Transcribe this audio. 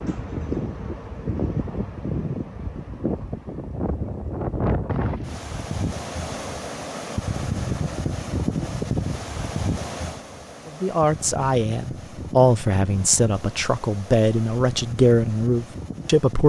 The arts I am, all for having set up a truckle bed in a wretched garret on the roof, ship a poor